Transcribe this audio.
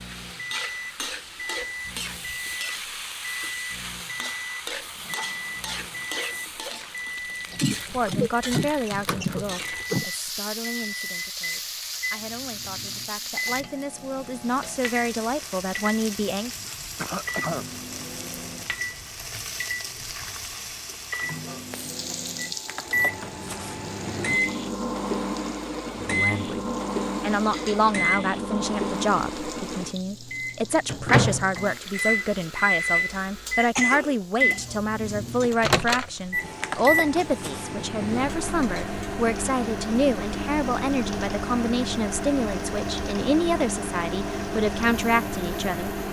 Ford had gotten fairly out into the world, a startling incident occurred. I had only thought of the fact that life in this world is not so very delightful that one need be anxious. And I'll not be long now about finishing up the job, he continued. It's such precious hard work to be so good and pious all the time that I can hardly wait till matters are fully ripe for action. Old antipathies, which had never slumbered, were excited to new and terrible energy by the combination of stimulants which, in any other society, would have counteracted each other.